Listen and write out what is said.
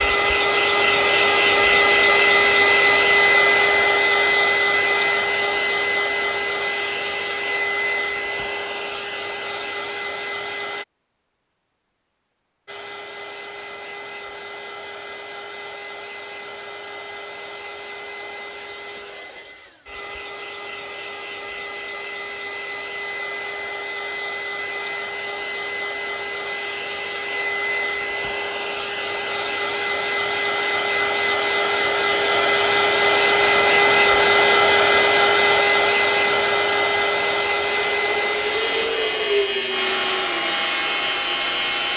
(no speech)